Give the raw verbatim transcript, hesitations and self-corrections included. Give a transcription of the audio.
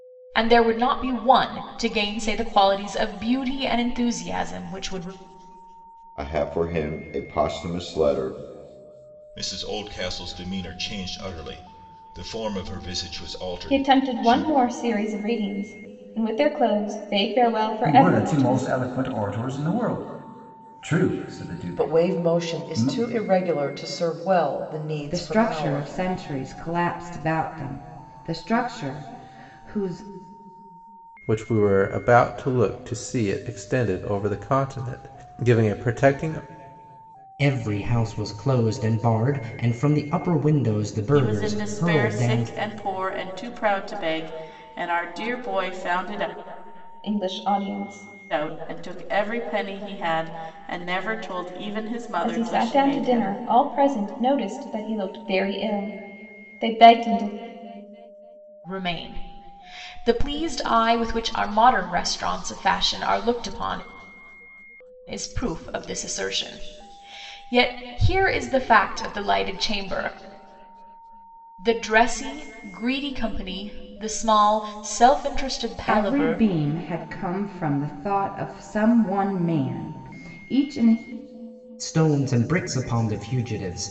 and there would not be one to gainsay the qualities of beauty and enthusiasm which would. I have for him a posthumous letter. Missus Oldcastle's demeanour changed utterly. The form of her visage was altered. He attempted one more series of readings, and with their close bade farewell for ever. We were the two most eloquent orators in the world. True, said the Duke. But wave motion is too irregular to serve well the needs. The structure of centuries collapsed about them. The structure whose which we were about to look to see it extended over the continent, giving a protecting. Every house was closed and barred, and from the upper windows the birds hurled down. He was in despair, sick and poor, and too proud to beg, and our dear boy found it out. English audience. Out and took every penny he had, and never told even his mother. As he sat down to dinner, him. all present noticed that he looked very ill. They begged him to remain. The pleased eye with which our modern restaurants of fashion are looked upon is proof of this assertion. Yet here is the fact of the lighted chamber. The dressy, greedy company, the small, self-interested palaver. Every beam had come from the thought of some one man, each in stones and bricks upon the fugitives.